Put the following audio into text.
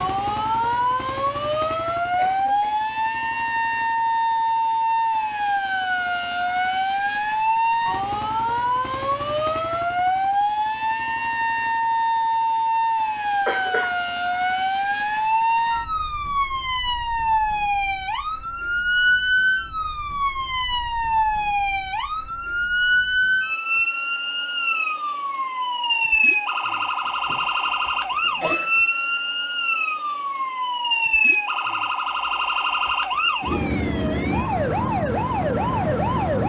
(no speech)